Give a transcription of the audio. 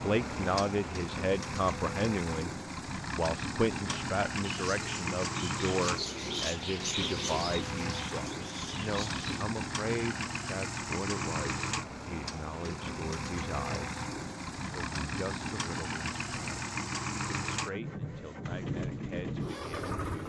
Blake nodded his head comprehendingly, whilst Quentin spat in the direction of the door as if to defy eavesdropping. No, I'm afraid that's what it was, he acknowledged Dorothy's eyes. But just a little bit. Straight until magnetic heads began to